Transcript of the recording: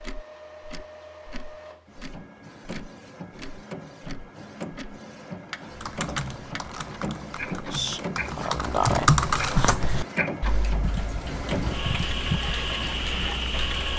(no speech)